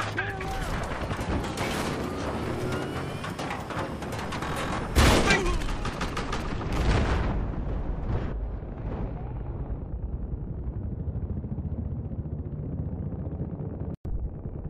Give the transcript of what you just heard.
(no speech)